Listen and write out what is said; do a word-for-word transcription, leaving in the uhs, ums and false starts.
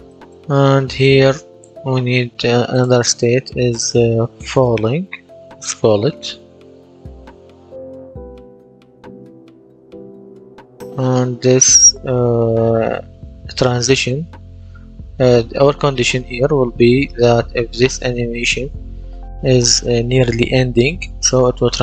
and here we need uh, another state is uh, falling. Let's call it, and this uh, transition, uh, our condition here will be that if this animation is uh, nearly ending, so it will